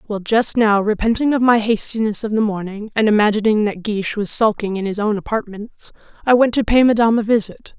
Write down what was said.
Well, just now, repenting of my hastiness of the morning, and imagining that Guiche was sulking in his own apartments, I went to pay Madame a visit.